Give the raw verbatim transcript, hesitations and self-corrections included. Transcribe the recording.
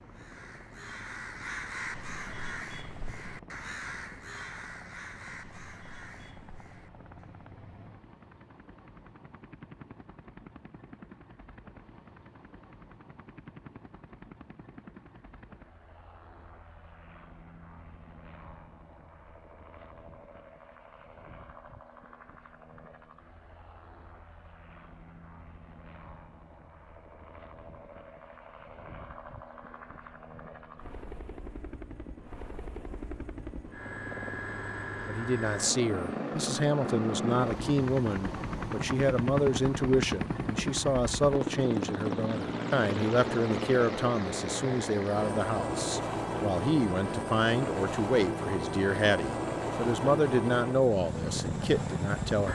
He did not see her. Missus Hamilton was not a keen woman, but she had a mother's intuition, and she saw a subtle change in her daughter. He left her in the care of Thomas as soon as they were out of the house, while he went to find or to wait for his dear Hattie. But his mother did not know all this, and Kit did not tell her.